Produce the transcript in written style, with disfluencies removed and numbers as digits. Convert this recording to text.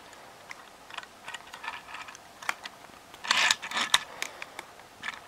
(no speech)